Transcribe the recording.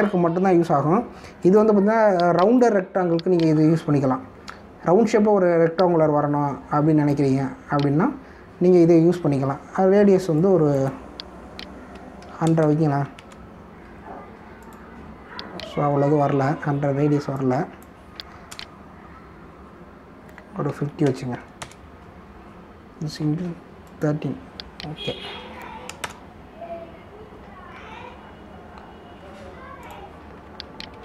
மட்டும்தான் யூஸ் ஆகும். இது வந்து பார்த்திங்கன்னா ரவுண்டர் ரெக்டாங்கிளுக்கு நீங்கள் இது யூஸ் பண்ணிக்கலாம். ரவுண்ட் ஷேப்பாக ஒரு ரெக்டாங்குலர் வரணும் அப்படின்னு நினைக்கிறீங்க அப்படின்னா நீங்கள் இதை யூஸ் பண்ணிக்கலாம். ரேடியஸ் வந்து ஒரு 100 வைக்கலாம். ஸோ அவ்வளோது வரல, 100 ரேடியஸ் வரல, ஒரு 50 வச்சுங்க. Single 13 okay.